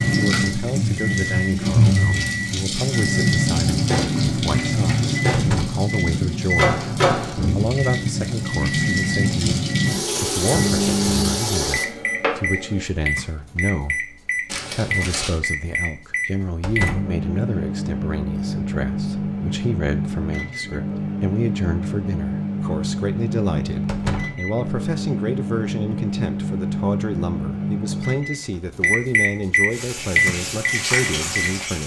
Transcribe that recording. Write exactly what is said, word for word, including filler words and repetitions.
You were compelled to go to the dining car now. You will probably sit beside him. Quite tough. You will call the waiter George. Along about the second course, he will say to you, "It's your particular, isn't it?" To which you should answer, "No." That will dispose of the elk. General Yu made another extemporaneous address, which he read from manuscript, and we adjourned for dinner. Course greatly delighted, and while professing great aversion and contempt for the tawdry lumber, it was plain to see that the worthy man enjoyed their pleasure as much as they did in furniture.